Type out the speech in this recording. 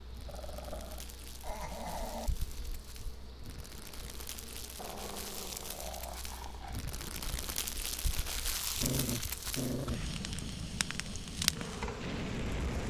(no speech)